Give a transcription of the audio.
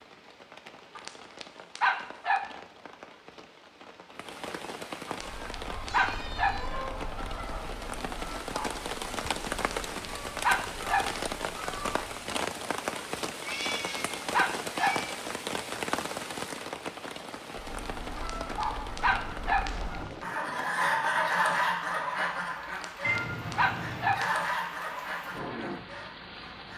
(no speech)